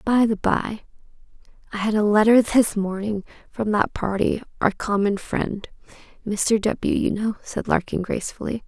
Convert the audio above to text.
By the by, I had a letter this morning from that party, our common friend. Mr. W., you know, said Larkin gracefully.